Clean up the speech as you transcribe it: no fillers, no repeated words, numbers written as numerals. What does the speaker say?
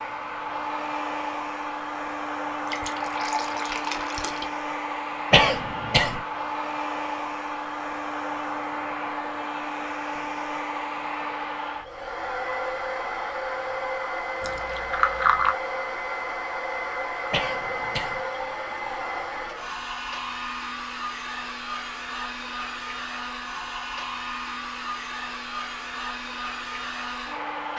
(no speech)